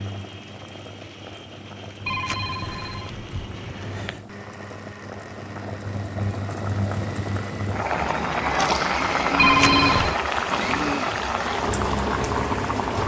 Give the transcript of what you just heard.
(no speech)